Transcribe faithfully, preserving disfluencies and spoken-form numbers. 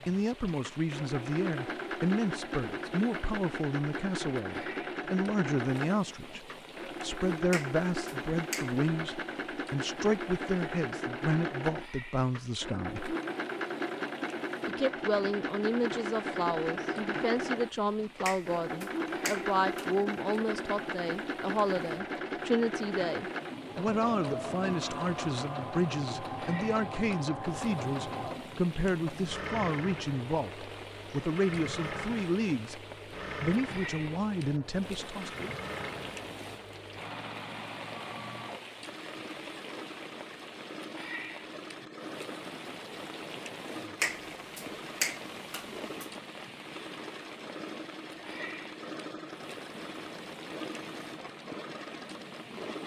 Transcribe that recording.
In the uppermost regions of the air, immense birds, more powerful than the cassowary and larger than the ostrich, spread their vast breadth of wings and strike with their heads the granite vault that bounds the sky. He kept dwelling on images of flowers, and he fancied a charming flower garden, a bright, warm, almost hot day, a holiday, Trinity Day. What are the finest arches of bridges and the arcades of cathedrals compared with this far-reaching vault, with a radius of three leagues, beneath which a wide and tempest-tossed it?